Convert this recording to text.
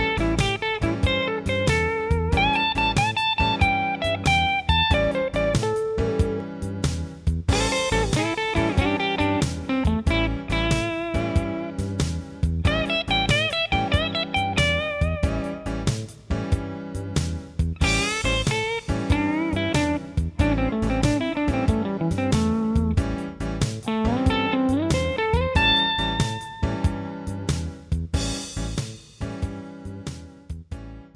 (no speech)